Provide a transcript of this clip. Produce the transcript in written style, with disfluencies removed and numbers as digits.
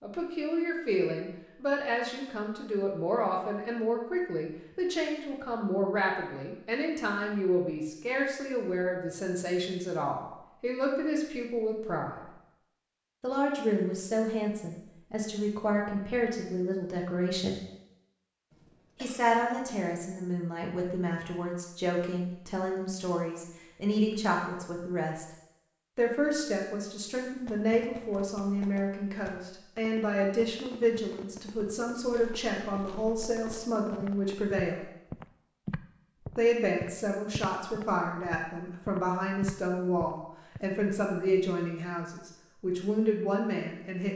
A peculiar feeling, but as you come to do it more often and more quickly, the change will come more rapidly, and in time you will be scarcely aware of the sensations at all." He looked at his pupil with pride. The large room was so handsome as to require comparatively little decoration. He sat on the terrace in the moonlight with them afterwards, joking, telling them stories, and eating chocolates with the rest. Their first step was to strengthen the naval force on the American coast, and by additional vigilance to put some sort of check on the wholesale smuggling which prevailed. They advanced, several shots were fired at them from behind a stone wall and from some of the adjoining houses, which wounded one man and hit